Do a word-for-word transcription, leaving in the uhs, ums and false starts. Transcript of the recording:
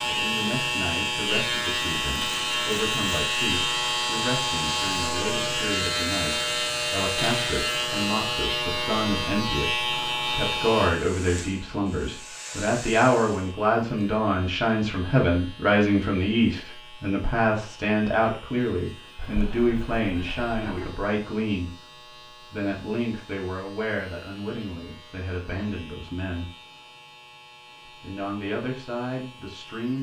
And the next night, the rest of the children, overcome by sleep, were resting during the latest period of the night, while Acastus and Mopsus, the son of Entheus, kept guard over their deep slumbers. But at the hour when gladsome dawn shines from heaven, rising from the east, and the paths stand out clearly, and the dewy plains shine with a bright gleam, then at length they were aware that unwittingly they had abandoned those men. And on the other side, the stream